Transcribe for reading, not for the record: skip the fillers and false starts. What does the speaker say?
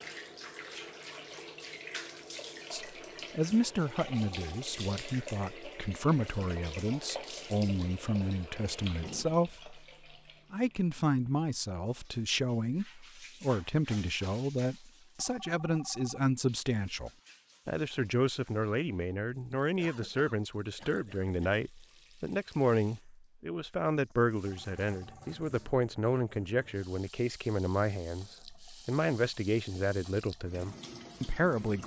As Mr. Hutton adduced what he thought confirmatory evidence only from the New Testament itself, I confined myself to showing, or attempting to show, that such evidence is unsubstantial. Neither Sir Joseph nor Lady Maynard, nor any of the servants were disturbed during the night, but next morning it was found that burglars had entered. These were the points known and conjectured when the case came into my hands, and my investigations added little to them. Comparably